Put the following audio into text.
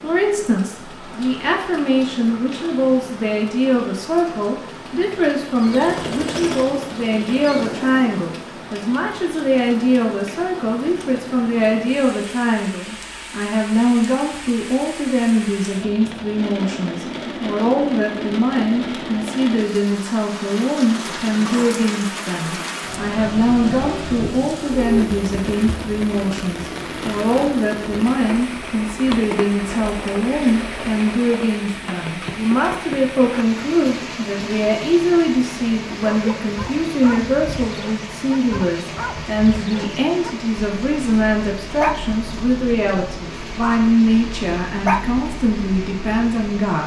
For instance, the affirmation which involves the idea of a circle differs from that which involves the idea of a triangle, as much as the idea of a circle differs from the idea of a triangle. I have now gone through all the remedies against the emotions, or all that the mind, considered in itself alone, can do against them. I have now gone through all the remedies against the emotions, or all that the mind, considered in itself alone, can do against them. We must therefore conclude that we are easily deceived when we confuse universals with singulars, and the entities of reason and abstractions with reality. Divine nature and constantly depends on God.